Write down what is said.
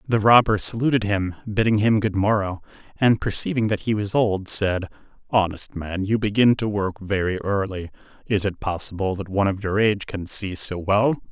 The robber saluted him, bidding him good morrow, and perceiving that he was old, said, "Honest man, you begin to work very early. Is it possible that one of your age can see so well?"